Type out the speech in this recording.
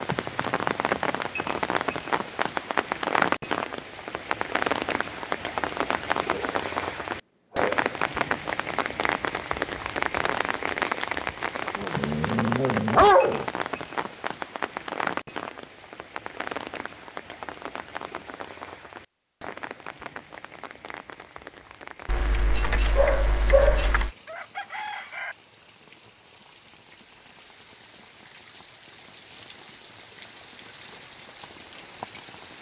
(no speech)